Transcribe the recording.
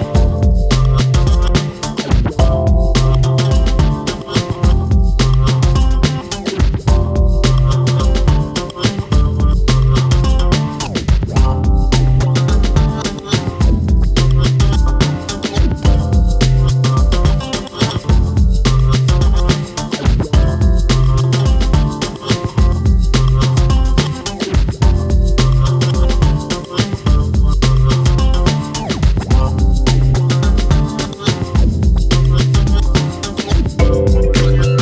(no speech)